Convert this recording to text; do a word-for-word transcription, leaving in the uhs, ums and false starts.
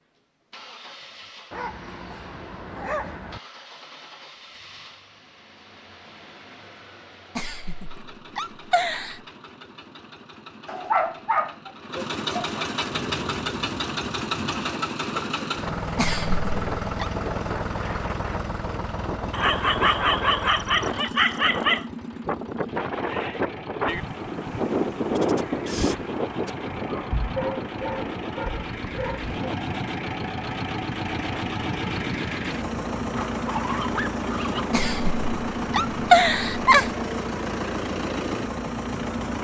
(no speech)